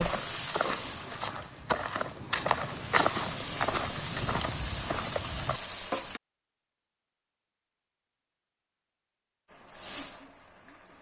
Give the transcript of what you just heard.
(no speech)